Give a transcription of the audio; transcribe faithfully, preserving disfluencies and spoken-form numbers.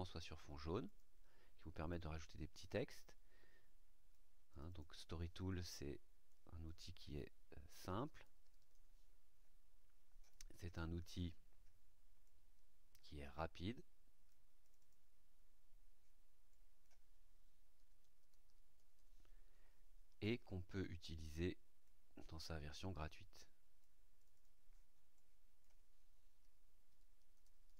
soit sur fond jaune, qui vous permet de rajouter des petits textes. Hein, donc StoryTool, c'est un outil qui est euh, simple. C'est un outil qui est rapide. Et qu'on peut utiliser dans sa version gratuite.